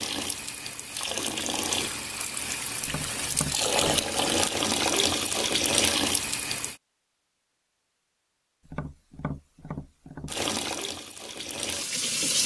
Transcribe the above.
(no speech)